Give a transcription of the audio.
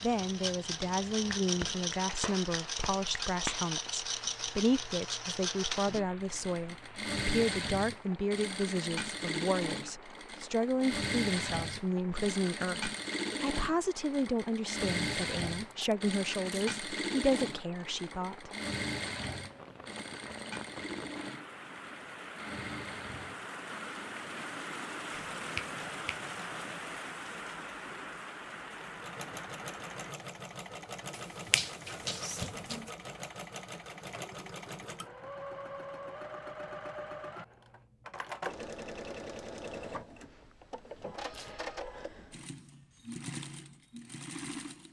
Then there was a dazzling gleam from a vast number of polished brass helmets, beneath which, as they grew farther out of the soil, appeared the dark and bearded visages of warriors, struggling to free themselves from the imprisoning earth. "I positively don't understand," said Anna, shrugging her shoulders. "He doesn't care," she thought.